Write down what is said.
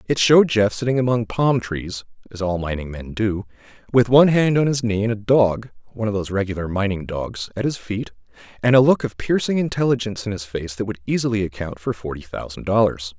It showed Jeff sitting among palm trees, as all mining men do, with one hand on his knee and a dog, one of those regular mining dogs, at his feet, and a look of piercing intelligence in his face that would easily account for $40,000.